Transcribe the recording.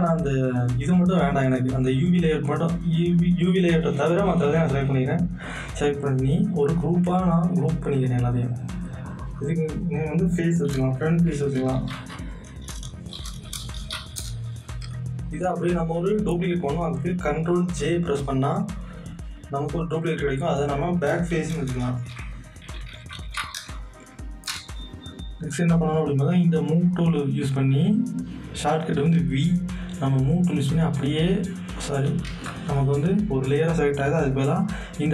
அந்த இது மட்டும் வேண்டாம் எனக்கு, அந்த யூவி லேயர் மட்டும், யூவி லேயர்ட்டை தவிர மற்றதை நான் செலக்ட் பண்ணிக்கிறேன். செலக்ட் பண்ணி ஒரு குரூப்பாக நான் குரூப் பண்ணிக்கிறேன் எல்லாத்தையும். இதுக்கு நீங்கள் வந்து ஃபேஸ் வச்சுக்கலாம், ஃப்ரண்ட் ஃபேஸ் வச்சுக்கலாம். இதை அப்படியே நம்ம ஒரு டூப்ளிகேட் பண்ணணும். அதுக்கு Ctrl+J ப்ரெஸ் பண்ணால் நமக்கு ஒரு டூப்ளிகேட் கிடைக்கும். அதை நம்ம பேக் ஃபேஸிங் வச்சுக்கலாம். நெக்ஸ்ட் என்ன பண்ணணும் அப்படின்னா, இந்த மூவ் டூல் யூஸ் பண்ணி ஷார்ட்கட் வந்து V, நம்ம மூவ் டூல் யூஸ் பண்ணி அப்படியே நமக்கு வந்து ஒரு லேயராக செலக்ட் ஆகுது. அதுக்கு பதிலாக இந்த